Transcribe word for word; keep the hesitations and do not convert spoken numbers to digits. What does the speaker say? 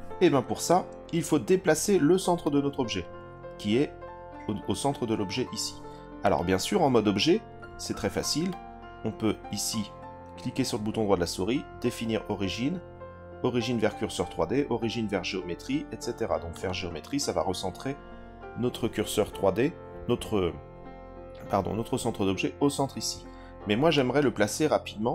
Et bien pour ça, il faut déplacer le centre de notre objet, qui est au, au centre de l'objet ici. Alors bien sûr, en mode objet, c'est très facile. On peut ici cliquer sur le bouton droit de la souris, définir origine, origine vers curseur trois D, origine vers géométrie, et cetera. Donc faire géométrie, ça va recentrer notre curseur trois D, notre, pardon, notre centre d'objet au centre ici. Mais moi j'aimerais le placer rapidement